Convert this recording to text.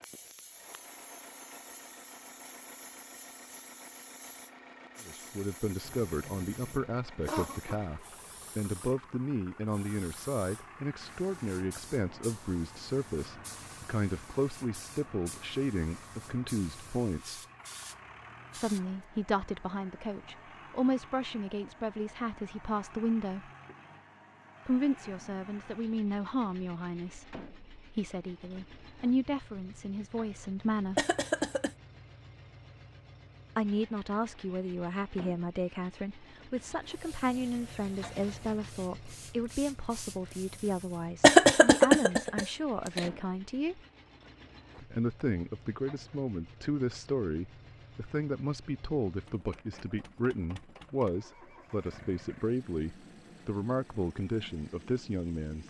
This would have been discovered on the upper aspect of the calf, and above the knee and on the inner side, an extraordinary expanse of bruised surface, a kind of closely stippled shading of contused points. Suddenly, he darted behind the coach, almost brushing against Beverly's hat as he passed the window. "Convince your servant that we mean no harm, Your Highness," he said eagerly, a new deference in his voice and manner. "I need not ask you whether you are happy here, my dear Catherine. With such a companion and friend as Isabella Thorpe, it would be impossible for you to be otherwise. The Allens, I'm sure, are very kind to you." And the thing of the greatest moment to this story, the thing that must be told if the book is to be written, was, let us face it bravely, the remarkable condition of this young man's